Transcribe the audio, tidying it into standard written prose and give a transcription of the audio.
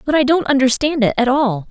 But I don't understand it at all.